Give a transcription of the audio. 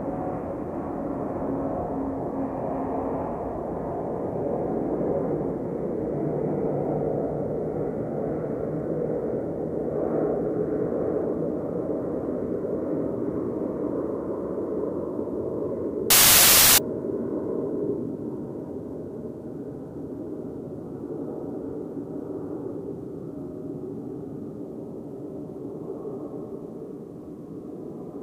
(no speech)